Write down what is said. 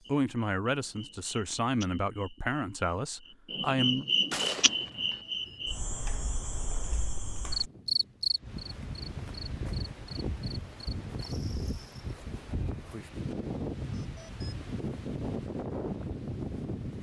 Owing to my reticence to Sir Simon about your parents, Alice, I am...